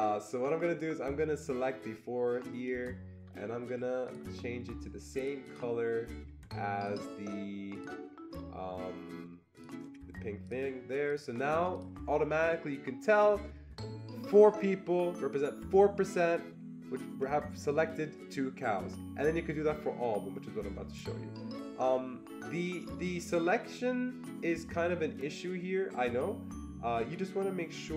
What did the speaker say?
So what I'm gonna do is I'm gonna select the fourth ear and I'm gonna change it to the same color as the pink thing there. So now automatically you can tell 4 people represent 4%, which have selected 2 cows. And then you can do that for all of them, which is what I'm about to show you. The selection is kind of an issue here, I know. You just want to make sure